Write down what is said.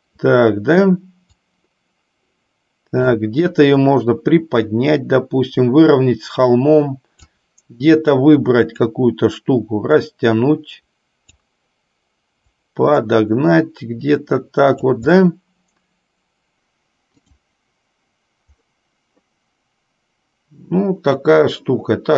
Так, да? Так, где-то ее можно приподнять, допустим, выровнять с холмом. Где-то выбрать какую-то штуку, растянуть. Подогнать где-то так вот, да? Ну, такая штука. Так.